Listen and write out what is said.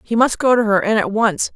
He must go to her, and at once.